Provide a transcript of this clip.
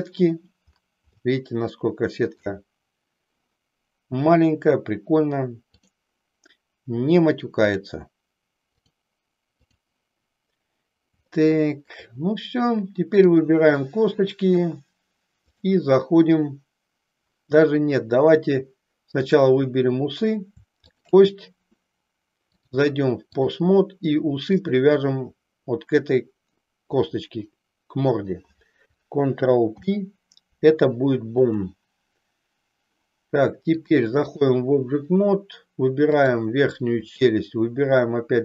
Видите, насколько сетка маленькая, прикольная, не матюкается. Так, ну все, теперь выбираем косточки и заходим. Даже нет, давайте сначала выберем усы, кость, зайдем в постмод и усы привяжем вот к этой косточке, к морде. Ctrl-P, это будет bone. Так, теперь заходим в Object Mode, выбираем верхнюю челюсть, выбираем опять